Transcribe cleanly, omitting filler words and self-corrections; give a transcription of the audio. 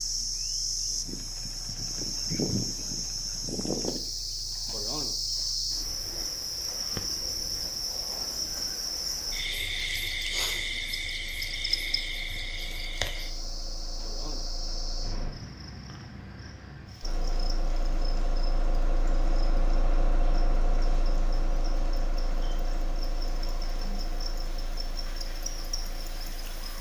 (no speech)